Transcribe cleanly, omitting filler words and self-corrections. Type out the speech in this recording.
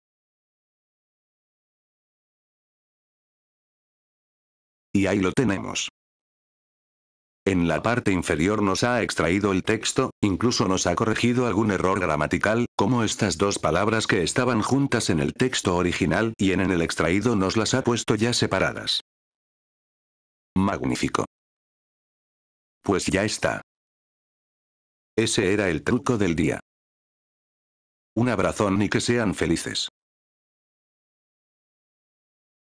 Y ahí lo tenemos. En la parte inferior nos ha extraído el texto, incluso nos ha corregido algún error gramatical, como estas dos palabras que estaban juntas en el texto original y en el extraído nos las ha puesto ya separadas. Magnífico. Pues ya está. Ese era el truco del día. Un abrazón y que sean felices.